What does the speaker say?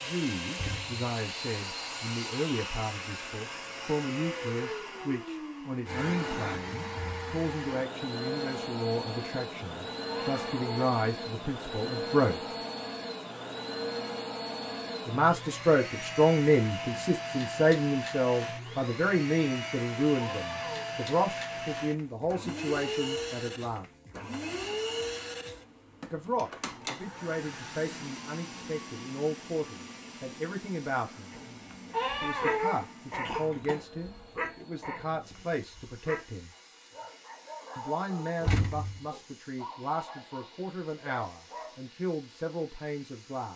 These, as I have said in the earlier part of this book, form a nucleus which, on its own plane, calls into action the universal law of attraction, thus giving rise to the principle of growth. The master stroke of strong men consists in saving themselves by the very means that have ruined them. Gavroche took in the whole situation at a glance. Gavroche, habituated to facing the unexpected in all quarters, had everything about him. It was the cart which had told against him. It was the cart's place to protect him. The blind man's buff musketry lasted for a quarter of an hour and killed several panes of glass.